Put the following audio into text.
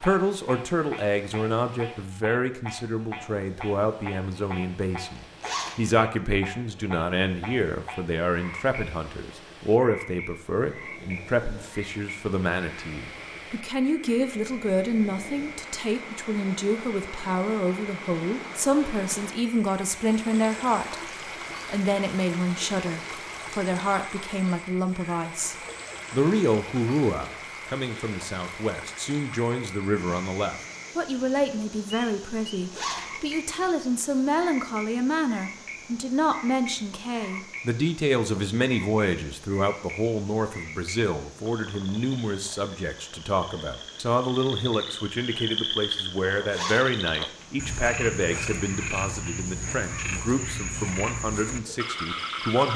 Turtles or turtle eggs are an object of very considerable trade throughout the Amazonian basin. These occupations do not end here, for they are intrepid hunters, or if they prefer it, intrepid fishers for the manatee. But can you give little Gerda nothing to take which will endue her with power over the whole? Some persons even got a splinter in their heart, and then it made one shudder, for their heart became like a lump of ice. The Rio Hurua, coming from the southwest, soon joins the river on the left. What you relate may be very pretty, but you tell it in so melancholy a manner, and did not mention Kay. The details of his many voyages throughout the whole north of Brazil afforded him numerous subjects to talk about. Saw the little hillocks which indicated the places where, that very night, each packet of eggs had been deposited in the trench in groups of from 160 to 100.